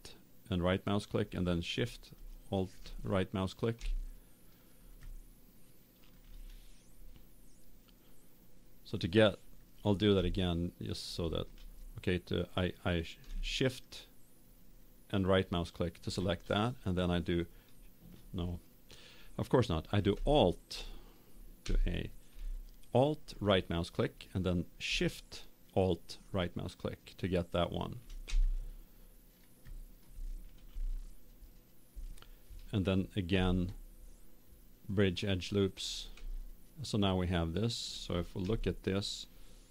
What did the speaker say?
and right mouse click, and then Shift, Alt, right mouse click. So to get, I'll do that again just so that, okay, I Shift and right mouse click to select that, and then I do, no, of course not, I do Alt to A, Alt, right mouse click, and then Shift, Alt, right mouse click to get that one. And then again, bridge edge loops. So now we have this. So if we look at this,